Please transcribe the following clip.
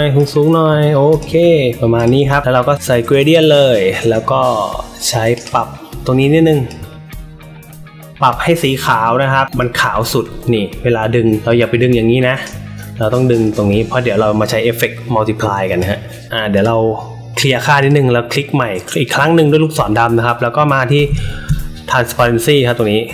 สูงหน่อยโอเคประมาณนี้ครับแล้วเราก็ใส่เกรเดียนเลยแล้วก็ใช้ปรับตรงนี้นิดนึงปรับให้สีขาวนะครับมันขาวสุดนี่เวลาดึงเราอย่าไปดึงอย่างนี้นะเราต้องดึงตรงนี้เพราะเดี๋ยวเรามาใช้เอฟเฟกต์มัลติพลายกันนะฮะเดี๋ยวเราเคลียร์ค่านิดนึงแล้วคลิกใหม่อีกครั้งหนึ่งด้วยลูกศรดำนะครับแล้วก็มาที่ transparency ครับตรงนี้